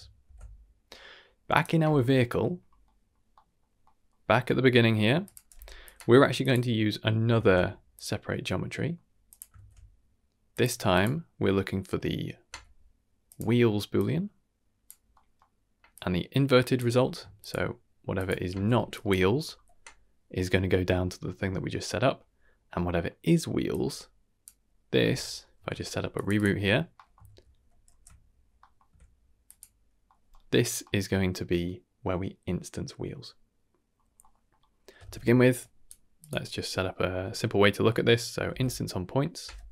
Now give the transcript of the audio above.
Back in our vehicle, back at the beginning here, we're actually going to use another separate geometry. This time we're looking for the wheels boolean and the inverted result. So whatever is not wheels is going to go down to the thing that we just set up, and whatever is wheels, this, if I just set up a reroute here, this is going to be where we instance wheels. To begin with, let's just set up a simple way to look at this. So instance on points,